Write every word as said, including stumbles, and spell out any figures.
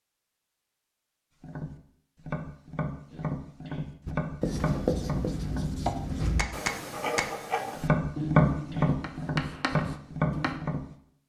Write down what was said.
(no speech)